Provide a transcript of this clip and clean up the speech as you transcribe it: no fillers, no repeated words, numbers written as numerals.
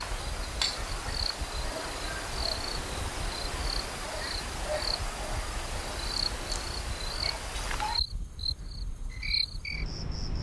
(no speech)